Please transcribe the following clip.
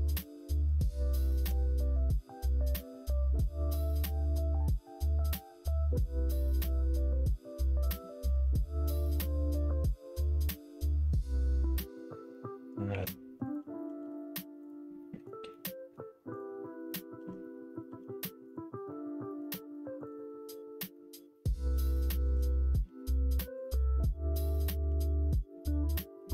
(no speech)